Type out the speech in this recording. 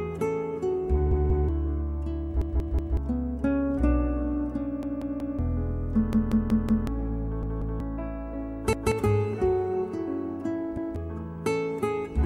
(no speech)